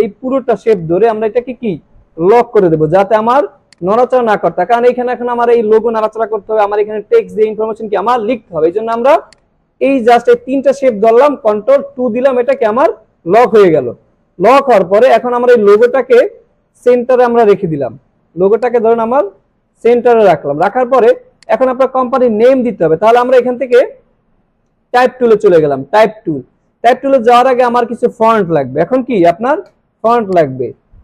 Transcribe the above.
এই পুরোটা শেপ ধরে আমরা এটাকে কি লক করে দেব, যাতে আমার নড়াচড়া না করতে, কারণ এখানে এখন আমার এই লোগো নড়াচড়া করতে হবে, আমার এখানে টেক্সট দিয়ে ইনফরমেশন কি আমার লিখতে হবে। এই জন্য আমরা এই জাস্ট এই 3টা শেপ ধরলাম, Ctrl+2 দিলাম, এটা কি আমার লক হয়ে গেল। লক হওয়ার পরে এখন আমরা এই লোগোটাকে সেন্টারে আমরা রেখে দিলাম, লোগোটাকে ধরুন আমার সেন্টারে রাখলাম। রাখার পরে এখন আপনার কোম্পানির নেম দিতে হবে, তাহলে আমরা এখান থেকে টাইপ টুলে চলে গেলাম। টাইপ টুলে যাওয়ার আগে আমার কিছু ফন্ট লাগবে, এখন কি আপনার ফন্ট লাগবে।